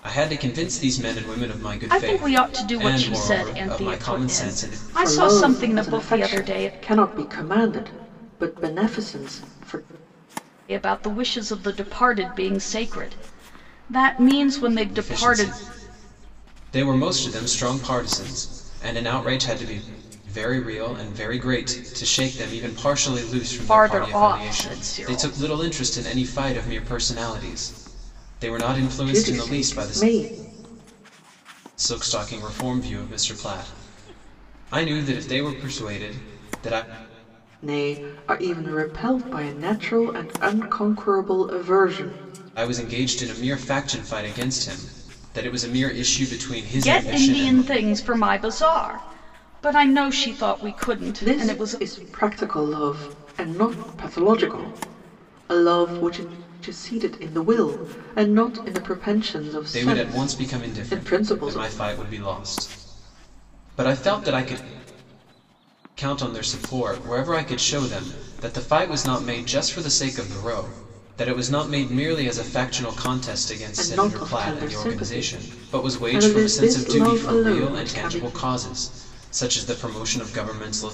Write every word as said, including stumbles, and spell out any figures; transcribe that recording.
I had to convince these men and women of my good faith. I think we ought to do what you said, Anthea Cortez. I saw something in a book the other day. It cannot be commanded, but beneficence for about the wishes of the departed being sacred. That means when they've departed. They were most of them strong partisans, and an outrage had to be very real and very great to shake them even partially loose from their party affiliation. They took little interest in any fight of mere personalities. They were not influenced in the least by the silk-stocking reform view of Mister Platt. I knew that if they were persuaded that I... nay, are even repelled by a natural and unconquerable aversion. I was engaged in a mere faction fight against him, that it was a mere issue between his Get ambition Indian and... things for my bazaar. But I know she thought we couldn't, this and it was... This is practical love, and not pathological. A love which is seated in the will, and not in the propensions of sense. They would at once become indifferent, principles and my fight would be lost. But I felt that I could count on their support wherever I could show them that the fight was not made just for the sake of the row, that it was not made merely as a factional contest against Senator Platt and the organization, but was waged from a sense of duty for real and tangible causes, such as the promotion of governmental